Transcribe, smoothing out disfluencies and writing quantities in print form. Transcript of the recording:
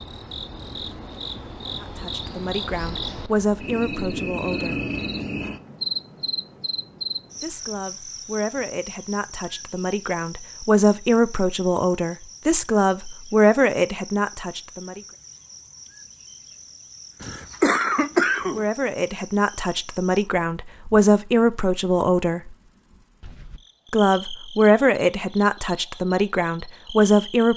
Not touched the muddy ground was of irreproachable odor. This glove, wherever it had not touched the muddy ground, was of irreproachable odor. This glove, wherever it had not touched the muddy wherever it had not touched the muddy ground, was of irreproachable odor. Glove, wherever it had not touched the muddy ground, was of irreproachable